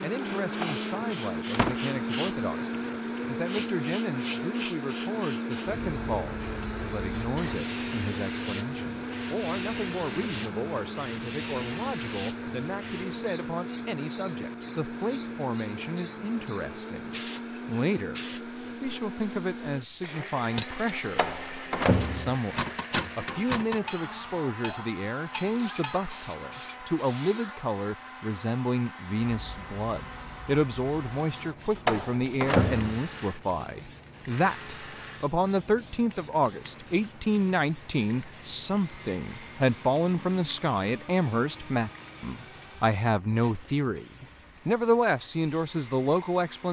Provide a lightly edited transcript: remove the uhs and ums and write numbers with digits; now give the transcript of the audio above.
An interesting sidelight of the mechanics of orthodoxy is that Mr. Jennings briefly records the second fall, but ignores it in his explanation. Or nothing more reasonable or scientific or logical than that could be said upon any subject. The flake formation is interesting. Later, we shall think of it as signifying pressure somewhere. A few minutes of exposure to the air changed the buff color to a livid color resembling venous blood. It absorbed moisture quickly from the air and liquefied. That, upon the 13th of August, 1819, something had fallen from the sky at Amherst, Mass. I have no theory. Nevertheless, he endorses the local explanation